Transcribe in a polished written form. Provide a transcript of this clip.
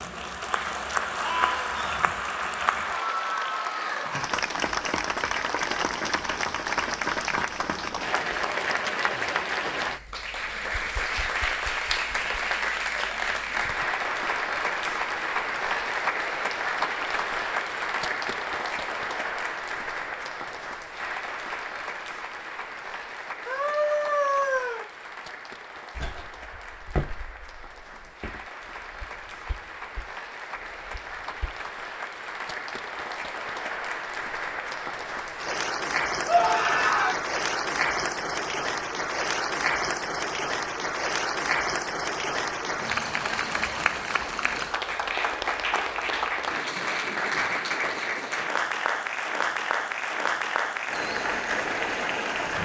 (no speech)